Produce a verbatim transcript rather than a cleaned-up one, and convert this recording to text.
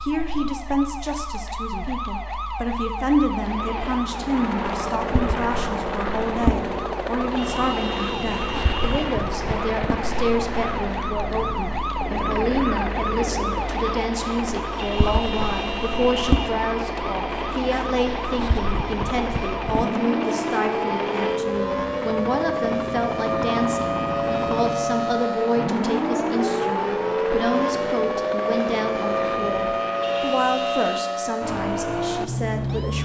Here he dispensed justice to his people, but if he offended them, they punished him by stopping his rations for a whole day, or even starving him to death. The windows of their upstairs bedroom were open, and Alina had listened to the dance music for a long while before she drowsed off. Thea lay thinking intently all through the stifling afternoon. When one of them felt like dancing, he called some other boy to take his instrument, put on his coat, and went down on the floor. "Wild first, sometimes," she said with a